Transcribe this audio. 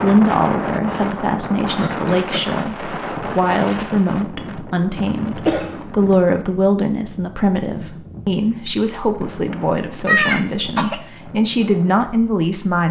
Linda Oliver had the fascination of the lake shore, wild, remote, untamed, the lure of the wilderness and the primitive. She was hopelessly devoid of social ambition, and she did not in the least mind